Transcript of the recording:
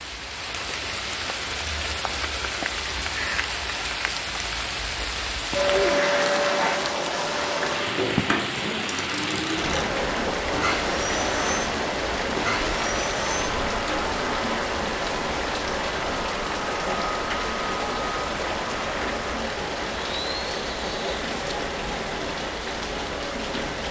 (no speech)